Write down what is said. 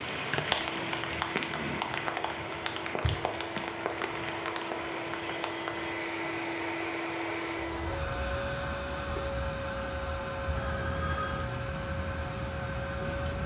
(no speech)